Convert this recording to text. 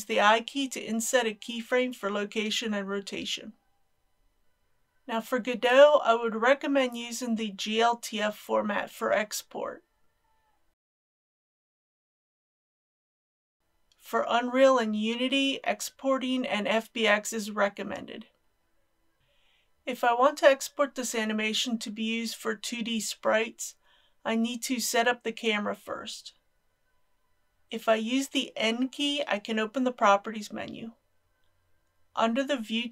the I key to inset a keyframe for location and rotation. Now for Godot, I would recommend using the GLTF format for export. For Unreal and Unity, exporting an FBX is recommended. If I want to export this animation to be used for 2D sprites, I need to set up the camera first. If I use the N key, I can open the Properties menu. Under the View